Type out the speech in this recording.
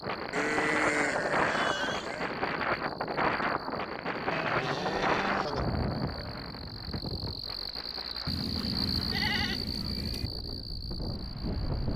(no speech)